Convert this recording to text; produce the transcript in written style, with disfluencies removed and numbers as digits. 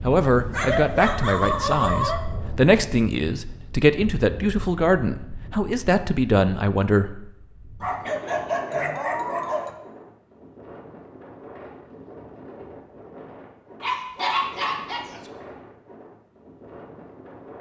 However, I've got back to my right size. The next thing is to get into that beautiful garden. How is that to be done, I wonder?